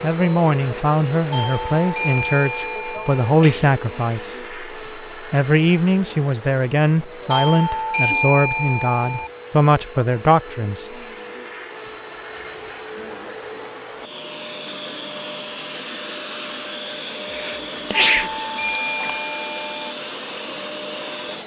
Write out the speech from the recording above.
Every morning found her in her place in church for the holy sacrifice. Every evening she was there again, silent, absorbed in God. So much for their doctrines.